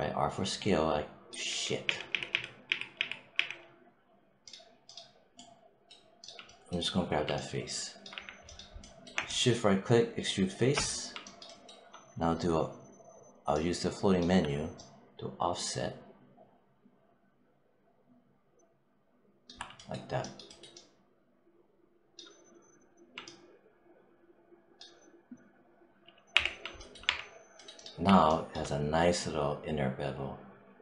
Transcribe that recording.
Right, R for skill, shit. I'm just gonna grab that face. Shift right click, extrude face. Now I'll use the floating menu to offset. Like that. Now it has a nice little inner bevel.